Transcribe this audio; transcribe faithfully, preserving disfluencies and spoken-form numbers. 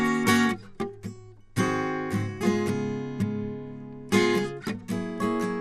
(no speech)